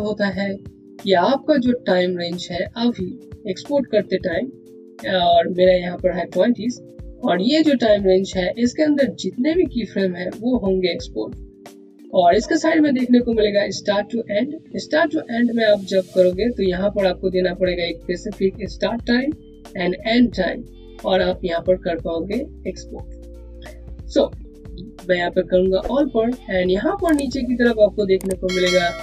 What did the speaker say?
होता है कि आपका जो टाइम रेंज है अभी एक्सपोर्ट करते टाइम, और मेरा यहाँ पर है 20s, और ये जो टाइम रेंज है इसके अंदर जितने भी की फ्रेम है वो होंगे एक्सपोर्ट। और इसके साइड में देखने को मिलेगा start to and. Start to and में आप जब करोगे तो यहाँ पर आपको देना पड़ेगा एक specific start time and and time, और आप यहाँ पर कर पाओगे एक्सपोर्ट। सो मैं यहाँ पर करूंगा ऑल पर, एंड यहाँ पर नीचे की तरफ आपको देखने को मिलेगा